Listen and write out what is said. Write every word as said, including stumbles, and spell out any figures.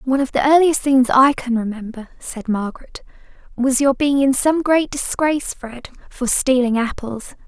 "One of the earliest things I can remember," said Margaret, "was your being in some great disgrace, Fred, for stealing apples.